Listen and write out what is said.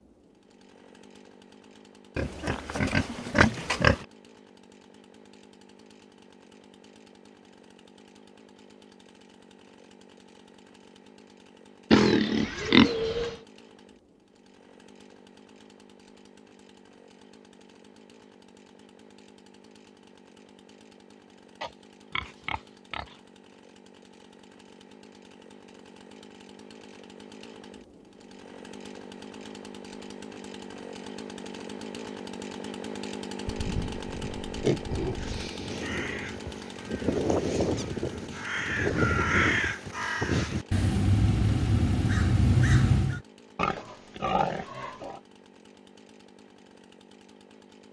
(no speech)